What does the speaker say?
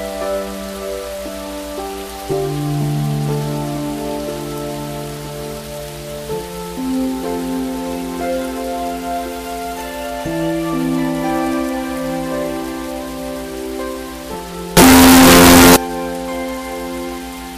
(no speech)